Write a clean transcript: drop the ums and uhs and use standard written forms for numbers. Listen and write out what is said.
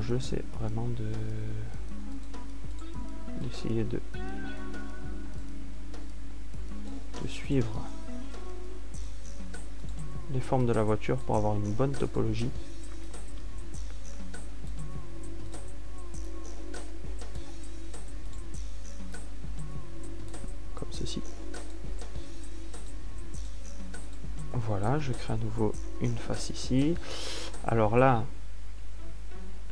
Le jeu, c'est vraiment d'essayer de suivre les formes de la voiture pour avoir une bonne topologie. Comme ceci. Voilà, je crée à nouveau une face ici. Alors là,